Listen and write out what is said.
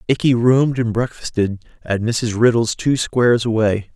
Icky roamed and breakfasted at Mrs. Riddle's 2 squares away.